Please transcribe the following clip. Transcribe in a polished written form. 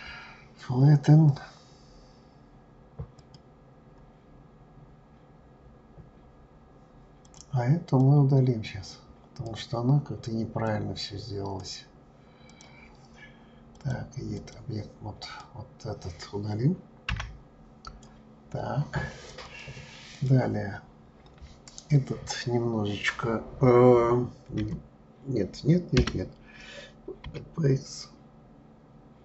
flatten. А это мы удалим сейчас, потому что она как-то неправильно все сделалось. Так, edit объект, вот этот удалим. Так, далее этот немножечко, нет.